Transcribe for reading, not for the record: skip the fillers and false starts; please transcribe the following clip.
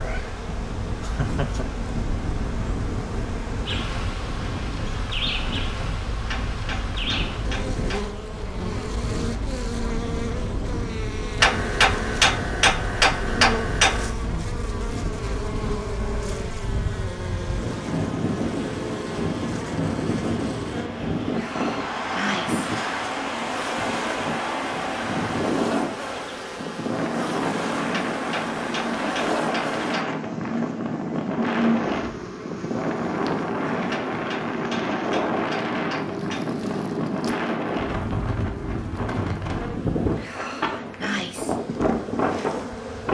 (no speech)